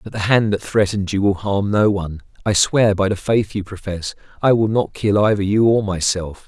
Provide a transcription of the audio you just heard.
but the hand that threatened you will harm no one. I swear by the faith you profess, I will not kill either you or myself.